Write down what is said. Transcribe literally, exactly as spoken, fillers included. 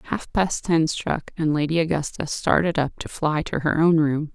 Half past ten struck, and Lady Augusta started up to fly to her own room.